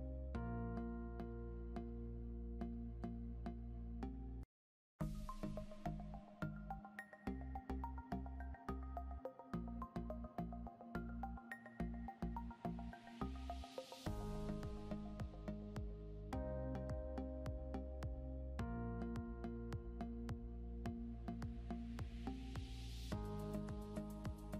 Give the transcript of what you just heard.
(no speech)